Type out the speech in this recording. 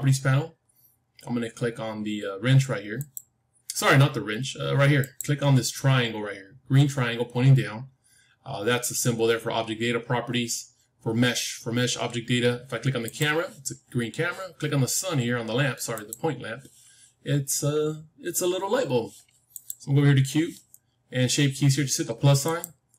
properties panel, I'm going to click on the wrench right here. Sorry, not the wrench, right here. Click on this triangle right here, green triangle pointing down. That's the symbol there for object data properties, for mesh object data. If I click on the camera, it's a green camera. Click on the sun here on the lamp, sorry, the point lamp. It's a little light bulb. So I'm going to go here to cube and shape keys here, just hit the plus sign.